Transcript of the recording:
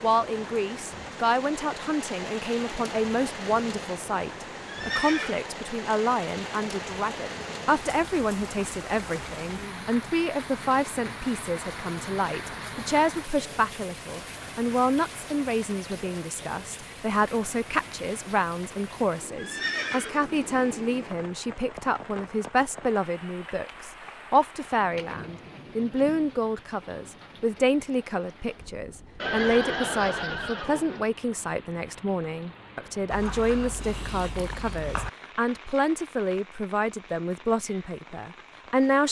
While in Greece, Guy went out hunting and came upon a most wonderful sight, a conflict between a lion and a dragon. After everyone had tasted everything, and 3 of the 5-cent pieces had come to light, the chairs were pushed back a little, and while nuts and raisins were being discussed, they had also catches, rounds, and choruses. As Cathy turned to leave him, she picked up one of his best beloved new books, Off to Fairyland, in blue and gold covers, with daintily coloured pictures, and laid it beside him for a pleasant waking sight the next morning, and joined the stiff cardboard covers, and plentifully provided them with blotting paper. And now